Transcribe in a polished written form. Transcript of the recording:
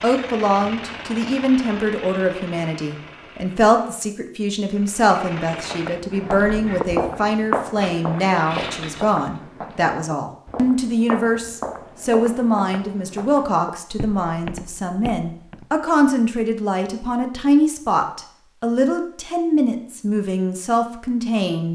Oak belonged to the even-tempered order of humanity, and felt the secret fusion of himself and Bathsheba to be burning with a finer flame now that she was gone. That was all. To the universe, so was the mind of Mr. Wilcox to the minds of some men. A concentrated light upon a tiny spot, a little 10 minutes moving self-contained